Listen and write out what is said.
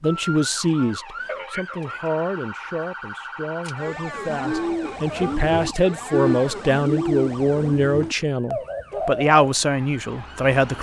Then she was seized. Something hard and sharp and strong held her fast, and she passed head foremost down into a warm, narrow channel. But the hour was so unusual that I heard the